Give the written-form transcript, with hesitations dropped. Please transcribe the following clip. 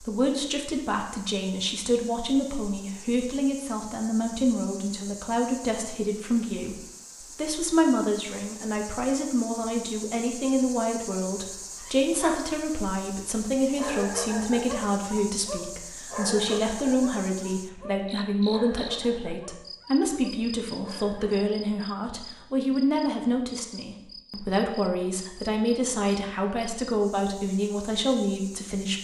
The words drifted back to Jane as she stood watching the pony hurtling itself down the mountain road until a cloud of dust hid it from view. This was my mother's ring, and I prize it more than I do anything in the wide world. Jane started to reply, but something in her throat seemed to make it hard for her to speak, and so she left the room hurriedly, without having more than touched her plate. I must be beautiful, thought the girl in her heart, or he would never have noticed me. Without worries, that I may decide how best to go about earning what I shall need to finish